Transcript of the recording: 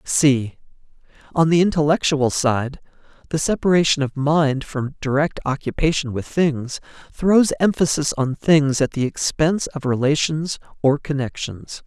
C. On the intellectual side, the separation of mind from direct occupation with things throws emphasis on things at the expense of relations or connections.